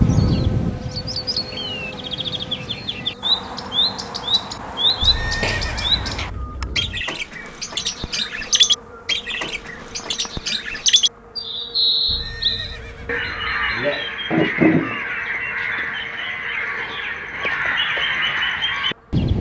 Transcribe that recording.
Iya.